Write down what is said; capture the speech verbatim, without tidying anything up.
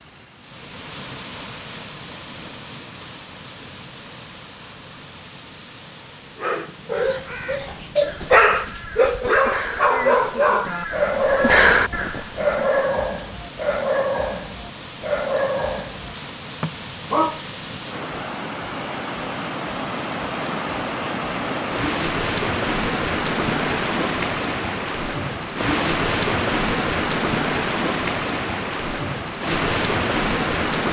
(no speech)